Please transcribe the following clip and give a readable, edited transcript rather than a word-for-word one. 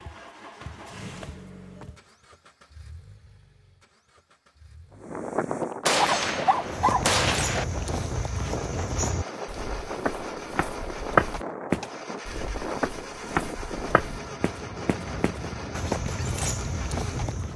(no speech)